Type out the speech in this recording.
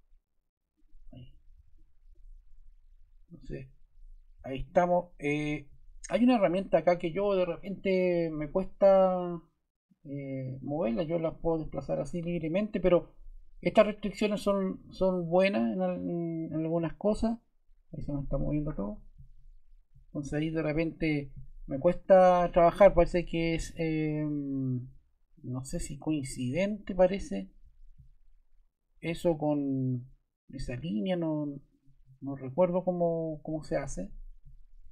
Entonces, ahí estamos. Hay una herramienta acá que yo de repente me cuesta moverla. Yo la puedo desplazar así libremente, pero estas restricciones son buenas en algunas cosas. Ahí se me está moviendo todo. Entonces ahí de repente me cuesta trabajar. Parece que es no sé si coincidente, parece eso con esa línea. No recuerdo cómo se hace.